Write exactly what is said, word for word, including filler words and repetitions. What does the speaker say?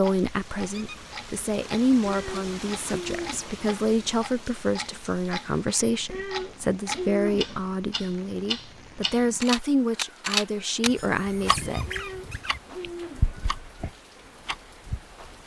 going at present to say any more upon these subjects, because Lady Chelford prefers deferring our conversation," said this very odd young lady, "but there is nothing which either she or I may say."